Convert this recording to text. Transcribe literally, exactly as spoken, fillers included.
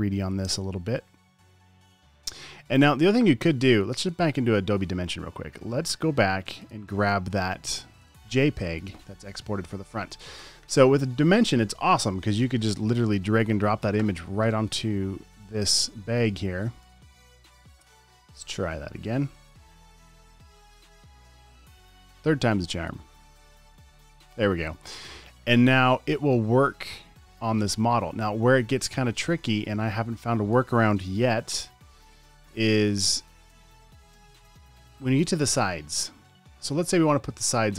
greedy on this a little bit. And now the other thing you could do, let's just back into Adobe Dimension real quick. Let's go back and grab that JPEG that's exported for the front. So with a Dimension, it's awesome because you could just literally drag and drop that image right onto this bag here. Let's try that again. Third time's the charm. There we go. And now it will work on this model. Now where it gets kind of tricky, and I haven't found a workaround yet, is when you get to the sides. So let's say we want to put the sides